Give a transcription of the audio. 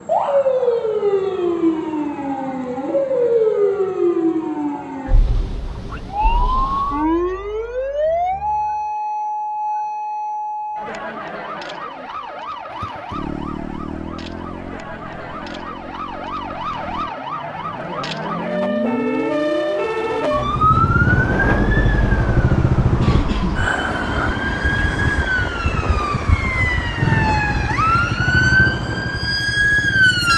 (no speech)